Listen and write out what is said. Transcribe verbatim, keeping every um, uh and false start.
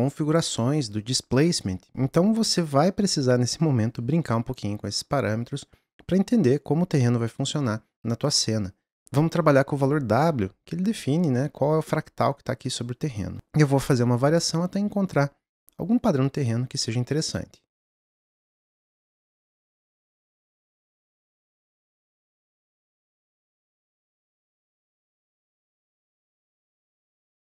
configurações do displacement. Então você vai precisar nesse momento brincar um pouquinho com esses parâmetros para entender como o terreno vai funcionar na tua cena. Vamos trabalhar com o valor W, que ele define, né, qual é o fractal que está aqui sobre o terreno. Eu vou fazer uma variação até encontrar algum padrão no terreno que seja interessante.